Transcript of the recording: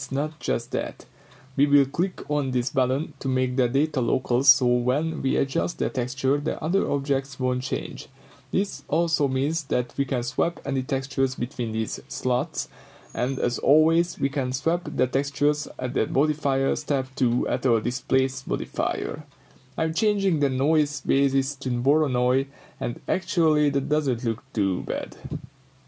It's not just that. We will click on this button to make the data local, so when we adjust the texture, the other objects won't change. This also means that we can swap any textures between these slots, and as always, we can swap the textures at the modifier step 2 at our displace modifier. I'm changing the noise basis to Voronoi, and actually that doesn't look too bad.